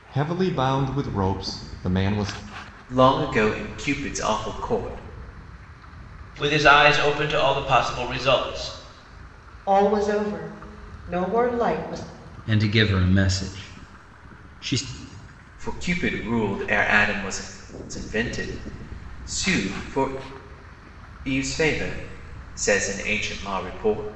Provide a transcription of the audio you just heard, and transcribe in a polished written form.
Heavily bound with ropes, the man was long ago in Cupid's awful court. With his eyes open to all the possible results. All was over. No more light was... And to give her a message. For Cupid ruled ere Adam was invented. Sued for Eve's favor, says an ancient law report.